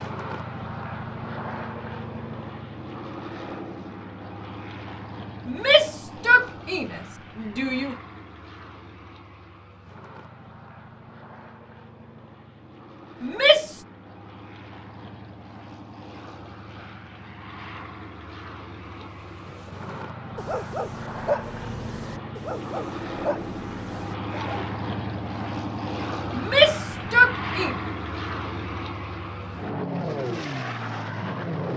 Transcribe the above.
Mr. Penis, do you...